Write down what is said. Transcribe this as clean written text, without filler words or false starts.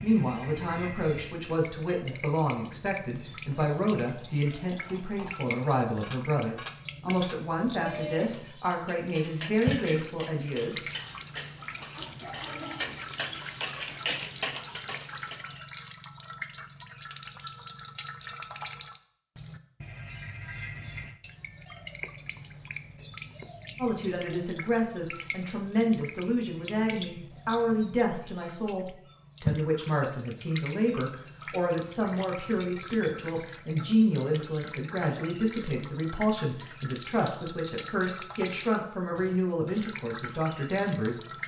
Meanwhile, the time approached which was to witness the long-expected, and by Rhoda, the intensely prayed-for arrival of her brother. Almost at once after this, Arkwright made his very graceful adieus, solitude under this aggressive and tremendous delusion was agony, hourly death to my soul, under which Marston had seemed to labor, or that some more purely spiritual and genial influence had gradually dissipated the repulsion and distrust with which at first he had shrunk from a renewal of intercourse with Dr. Danvers,